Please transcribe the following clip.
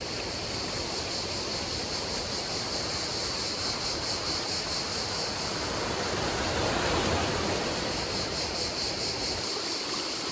(no speech)